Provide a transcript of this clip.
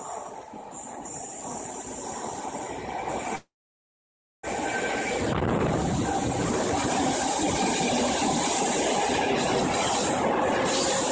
(no speech)